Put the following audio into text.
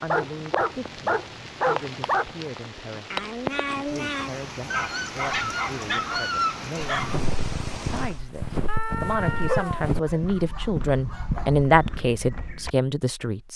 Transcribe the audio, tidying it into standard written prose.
Under the 50, children disappeared in Paris. Besides this, the monarchy sometimes was in need of children, and in that case it skimmed the streets.